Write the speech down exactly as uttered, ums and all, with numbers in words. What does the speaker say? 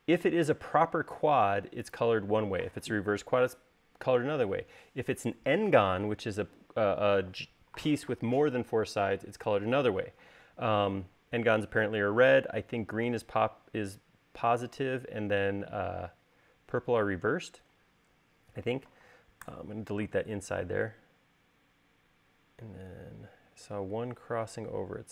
If it is a proper quad, it's colored one way. If it's a reverse quad, it's colored another way. If it's an n-gon, which is a, a, a piece with more than four sides, it's colored another way. Um, n-gons apparently are red. I think green is pop is positive, and then uh, purple are reversed, I think. Uh, I'm going to delete that inside there. And then I saw one crossing over. It